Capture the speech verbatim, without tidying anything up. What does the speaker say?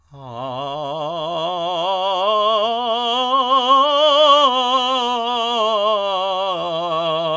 (no speech)